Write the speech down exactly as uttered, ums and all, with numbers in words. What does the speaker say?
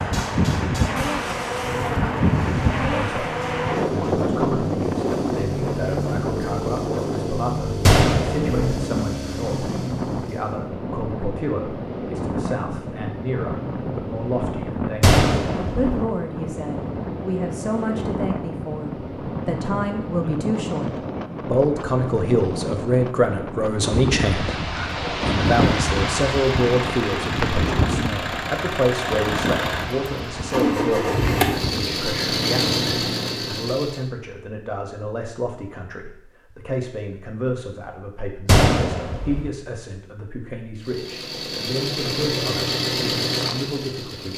Situated somewhere to the north, the other, called Portillo, is to the south and nearer, but more lofty and dangerous. Good Lord, he said, we have so much to thank thee for. The time will be too short. Bold conical hills of red granite rose on each hand. In the valleys there were several broad fields of perpetual snow. At the place where we slept, water necessarily boiled with the pressure of the atmosphere at a lower temperature than it does in a less lofty country. The case being the converse of that of a paper hideous ascent of the Peuquenes Ridge, and the good of it with little difficulty